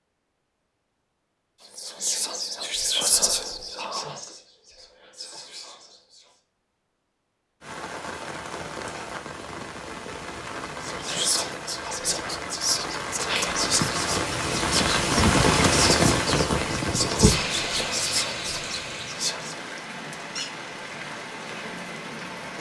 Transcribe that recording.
(no speech)